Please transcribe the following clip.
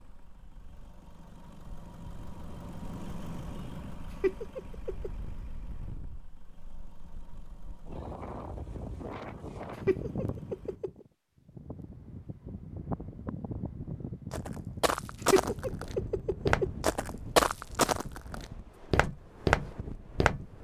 (no speech)